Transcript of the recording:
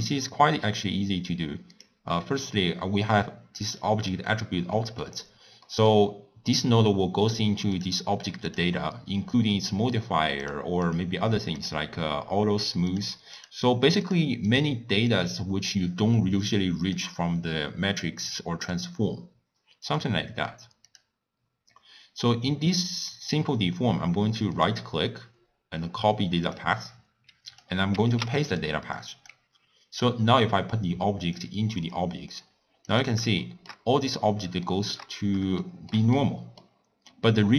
This is quite actually easy to do. Firstly, we have this object attribute output. So this node will go into this object data, including its modifier or maybe other things like auto smooth. So basically many data which you don't usually reach from the matrix or transform, something like that. So in this simple deform, I'm going to right click and copy data path, and I'm going to paste the data path. So now if I put the object into the object, now you can see all this object goes to be normal, but the